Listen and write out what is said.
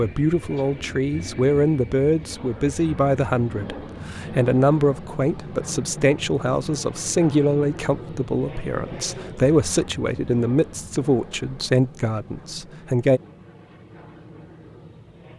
We're beautiful old trees wherein the birds were busy by the hundred, and a number of quaint but substantial houses of singularly comfortable appearance. They were situated in the midst of orchards and gardens, and gave